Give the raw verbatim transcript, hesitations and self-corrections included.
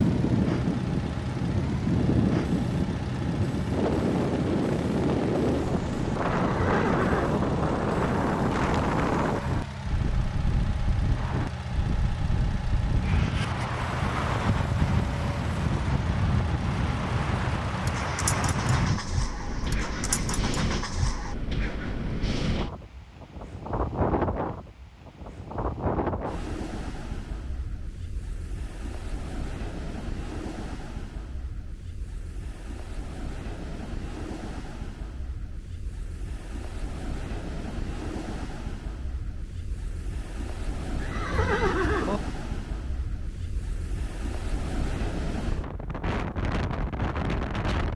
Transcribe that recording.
(no speech)